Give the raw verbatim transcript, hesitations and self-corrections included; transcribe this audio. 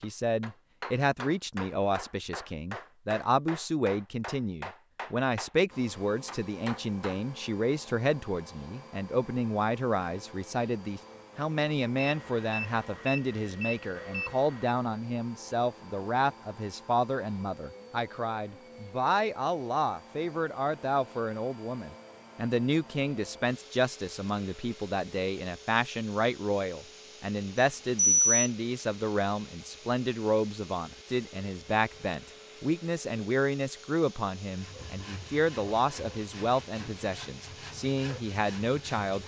He said, "It hath reached me, O auspicious king, that Abu Suwayd continued, When I spake these words to the ancient dame, she raised her head towards me, and opening wide her eyes, recited these: How many a man for them hath offended his Maker, and called down on himself the wrath of his father and mother. I cried, By Allah, favored art thou for an old woman. And the new king dispensed justice among the people that day in a fashion right royal, and invested the grandees of the realm in splendid robes of honor, and his back bent. Weakness and weariness grew upon him, and he feared the loss of his wealth and possessions, seeing he had no child